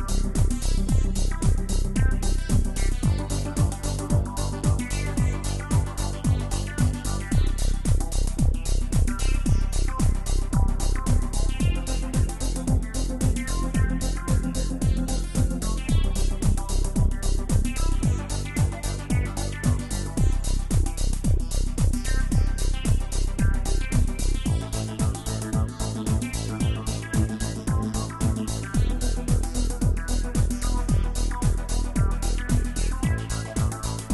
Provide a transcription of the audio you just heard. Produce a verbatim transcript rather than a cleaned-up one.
(no speech)